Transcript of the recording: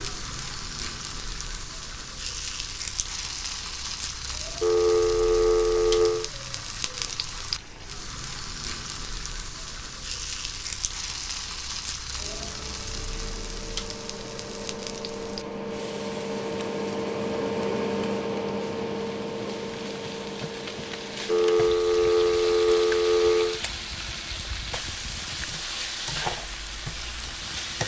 (no speech)